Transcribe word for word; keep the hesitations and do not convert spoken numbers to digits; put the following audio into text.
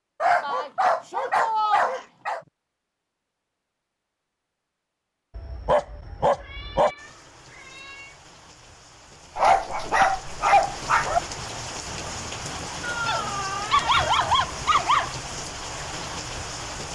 (no speech)